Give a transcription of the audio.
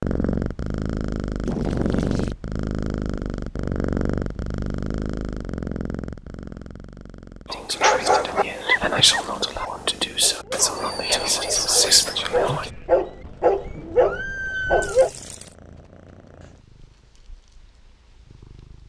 Things were twisted in the end, and I shall not allow him to do so. It's only the case insist that you know it.